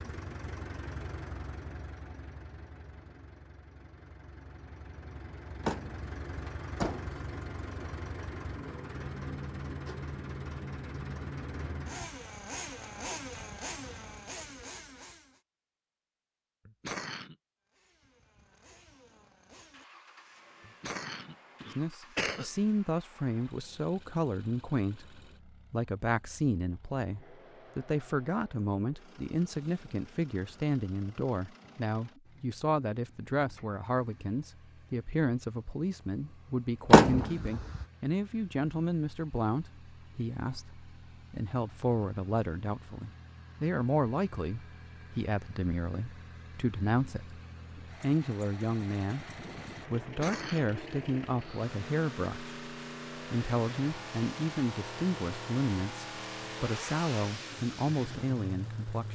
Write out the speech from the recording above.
The scene thus framed was so colored and quaint, like a back scene in a play, that they forgot a moment the insignificant figure standing in the door. Now, you saw that if the dress were a harlequin's, the appearance of a policeman would be quite in keeping. "Any of you gentlemen, Mr. Blount?" he asked, and held forward a letter doubtfully. "They are more likely," he added demurely, "to denounce it." Angular young man, with dark hair sticking up like a hairbrush, intelligent and even distinguished lineaments, but a sallow and almost alien complexion.